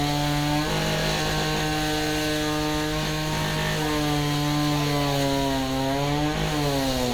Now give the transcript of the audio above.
(no speech)